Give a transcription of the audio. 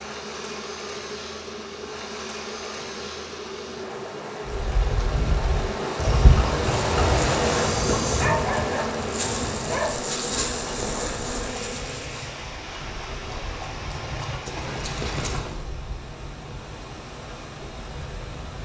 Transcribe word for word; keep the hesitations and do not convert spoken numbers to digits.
(no speech)